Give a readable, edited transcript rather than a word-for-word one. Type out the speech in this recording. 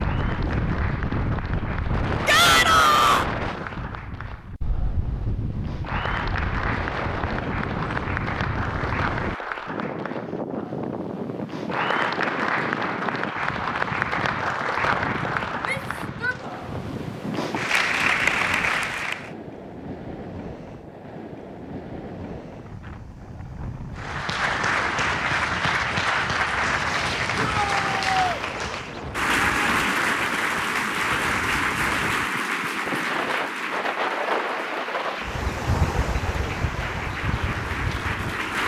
(no speech)